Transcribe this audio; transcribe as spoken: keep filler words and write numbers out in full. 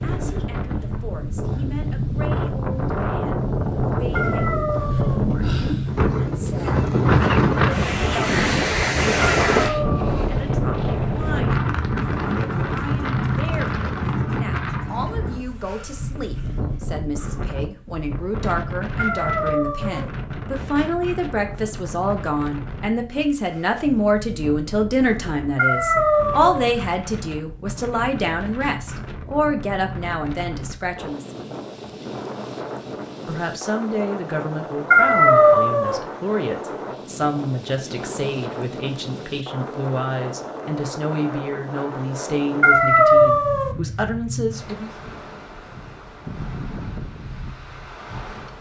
As he entered the forest he met a gray old man, who bade him "Good morning," and said, "What have you got for me?" "And a drop of wine," "I am very glad. Now all of you go to sleep," said Missus Pig, when it grew darker and darker in the pen. But finally the breakfast was all gone, and the pigs had nothing more to do until dinner time, that is. All they had to do was to lie down and rest, or get up now and then to scratch on the skin. Perhaps some day the government will crown William as laureate, some majestic sage with ancient patient blue eyes and a snowy beard nobly stained with nicotine, whose utterances will be